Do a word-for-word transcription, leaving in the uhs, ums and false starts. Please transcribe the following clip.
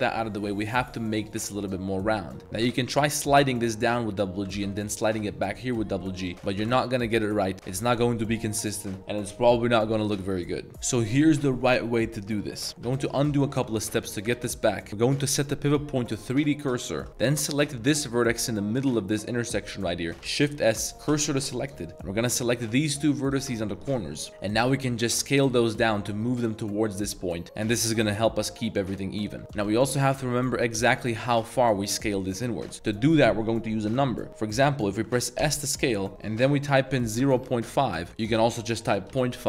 that out of the way, we have to make this a little bit more round. Now you can try sliding this down with double G and then sliding it back here with double G, but you're not going to get it right. It's not going to be consistent, and it's probably not going to look very good. So here's the right way to do this. I'm going to undo a couple of steps to get this back. We're going to set the pivot point to three D cursor, then select this vertex in the middle of this intersection right here. Shift S, cursor to selected. And we're going to select these two vertices on the corners, and now we can just scale those down to move them towards this point, and this is going to help us keep everything even. Now we also have to remember exactly how far we scale this inwards. To do that, we're going to use a number. For example, if we press S to scale and then we type in zero point five, you can also just type zero point five